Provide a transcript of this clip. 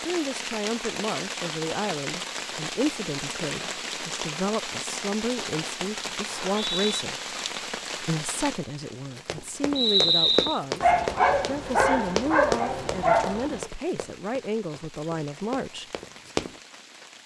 During this triumphant march over the island, an incident occurred which developed the slumbering instinct of the swamp racer. In a second, as it were, and seemingly without cause, Jeff was seen to move off at a tremendous pace at right angles with the line of march.